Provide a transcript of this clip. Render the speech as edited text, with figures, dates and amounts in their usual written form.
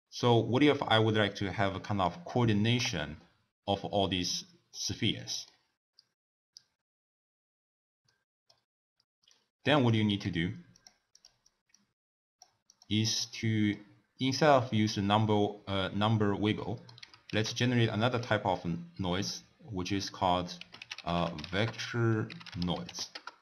So what if I would like to have a kind of coordination of all these spheres? Then what you need to do is to, instead of use the number wiggle, let's generate another type of noise, which is called vector noise.